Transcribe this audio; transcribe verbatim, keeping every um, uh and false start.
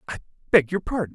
I beg your pardon.